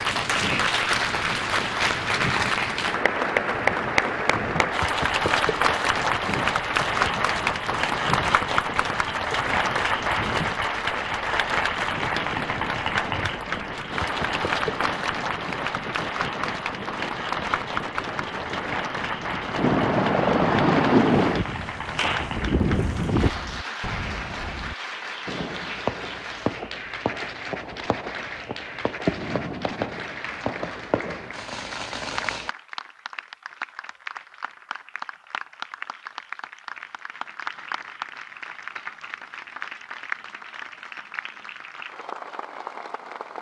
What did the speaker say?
(no speech)